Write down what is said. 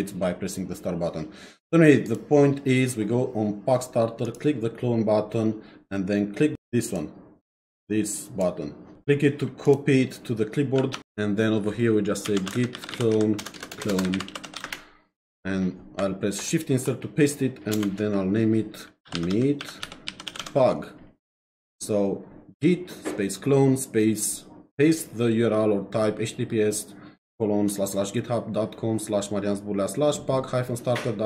by pressing the start button. So anyway, the point is we go on Pack Starter, click the clone button, and then click this one, this button. Click it to copy it to the clipboard, and then over here we just say git clone, and I'll press Shift Insert to paste it, and then I'll name it meet pug. So git space clone space paste the URL or type https://github.com/mariansburlea/pug-starter.